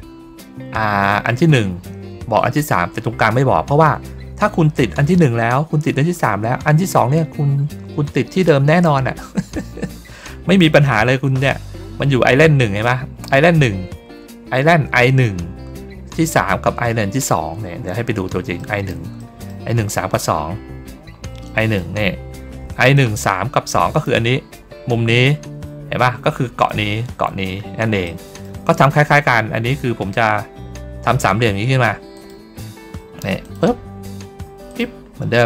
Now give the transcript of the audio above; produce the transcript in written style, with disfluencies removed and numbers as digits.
อันที่1บอกอันที่3แต่ตรงกลางไม่บอกเพราะว่าถ้าคุณติดอันที่1แล้วคุณติดอันที่3แล้วอันที่2เนี่ยคุณติดที่เดิมแน่นอนอ่ะ ไม่มีปัญหาเลยคุณเนี่ยมันอยู่ไอแลนด์1เห็นปะไอแลนด์1ไอแลนด์ I1 ที่3กับไอแลนด์ที่2เนี่ยเดี๋ยวให้ไปดูตัวจริง I1 3กับ2 I1 เนี่ย I1 3กับ2ก็คืออันนี้มุมนี้เห็นปะก็คือเกาะนี้นั่นเองก็ทำคล้ายๆกันอันนี้คือผมจะทำ3เหลี่ยมนี้ขึ้นมาเนี่ยปึ๊บเหมือนเดิ